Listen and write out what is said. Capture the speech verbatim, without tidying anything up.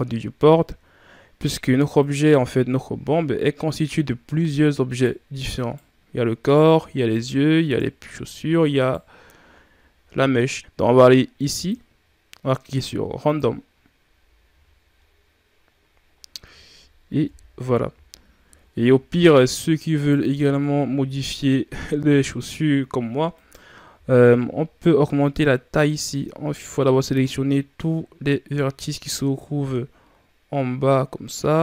du viewport, puisque notre objet, en fait, notre bombe est constitué de plusieurs objets différents. Il y a le corps, il y a les yeux, il y a les chaussures, il y a la mèche. Donc on va aller ici, on va cliquer sur Random. Et voilà. Et au pire, ceux qui veulent également modifier les chaussures comme moi, euh, on peut augmenter la taille ici. Il faut d'abord sélectionner tous les vertices qui se retrouvent en bas comme ça.